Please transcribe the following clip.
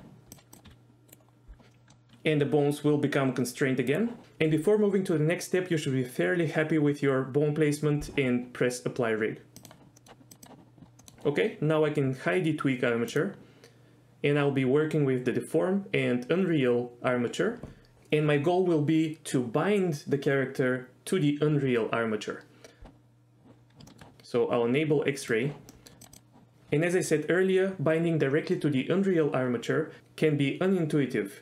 and the bones will become constrained again. And before moving to the next step, you should be fairly happy with your bone placement and press apply rig. Okay, now I can hide the tweak armature, and I'll be working with the deform and unreal armature, and my goal will be to bind the character to the unreal armature. So I'll enable X-ray, and as I said earlier, binding directly to the unreal armature can be unintuitive.